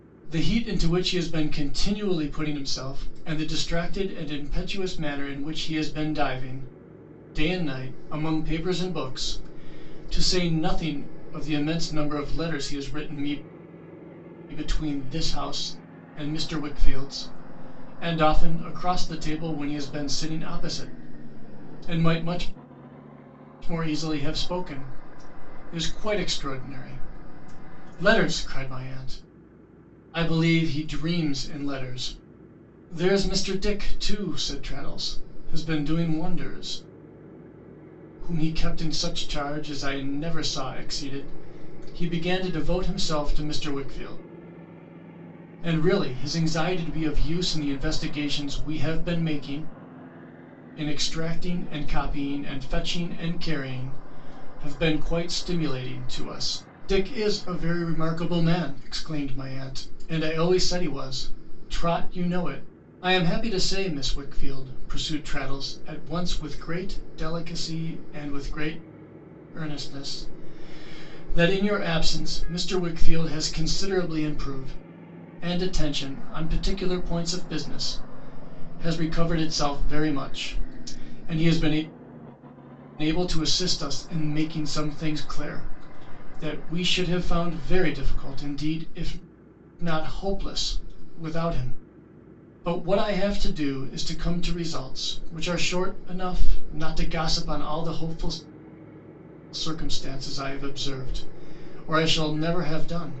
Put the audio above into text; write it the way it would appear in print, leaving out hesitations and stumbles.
The heat into which he has been continually putting himself, and the distracted and impetuous manner in which he has been diving, day and night, among papers and books, to say nothing of the immense number of letters he has written me between this house and Mr. Wickfield's, and often across the table when he has been sitting opposite, and might much more easily have spoken, is quite extraordinary. Letters, cried my aunt. I believe he dreams in letters. There's Mr. Dick, too, said Traddles, has been doing wonders, whom he kept in such charge as I never saw exceeded. He began to devote himself to Mr. Wickfield. And really, his anxiety to be of use in the investigations we have been making, in extracting and copying and fetching and carrying, have been quite stimulating to us. Dick is a very remarkable man, exclaimed my aunt, and I always said he was. Trot, you know it. I am happy to say, Miss Wickfield, pursued Traddles, at once with great delicacy and with great earnestness, that in your absence Mr. Wickfield has considerably improved, and attention on particular points of business has recovered itself very much, and he has been able to assist us in making some things clear that we should have found very difficult indeed, if not hopeless, without him. But what I have to do is to come to results, which are short enough not to gossip on all the hopeful circumstances I have observed, or I shall never have done.